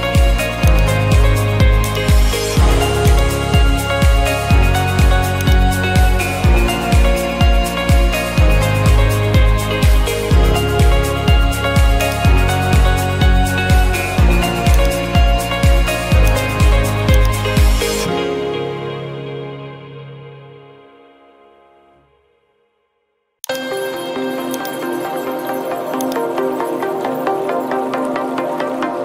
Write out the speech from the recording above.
(no speech)